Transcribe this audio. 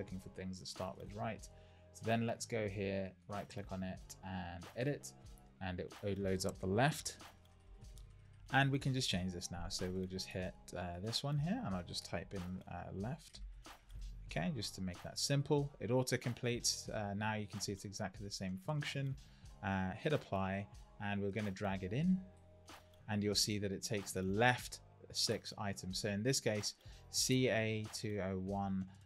looking for things to start with, right? So then let's go here, right click on it and edit, and it loads up the left. And we can just change this now. So we'll just hit this one here, and I'll just type in left. Okay, just to make that simple. It auto completes. Now you can see it's exactly the same function. Hit apply, and we're going to drag it in, and you'll see that it takes the left 6 items. So in this case, CA201